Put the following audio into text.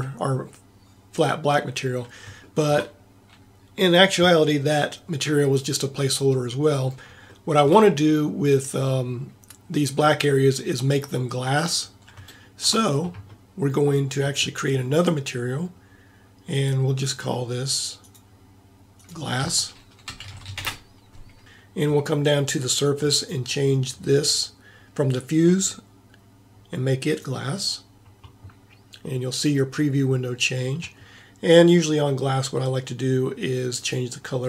our flat black material. But in actuality, that material was just a placeholder as well. What I want to do with these black areas is make them glass. So we're going to actually create another material, and we'll just call this glass. And we'll come down to the surface and change this from diffuse and make it glass. And you'll see your preview window change. And usually on glass, what I like to do is change the color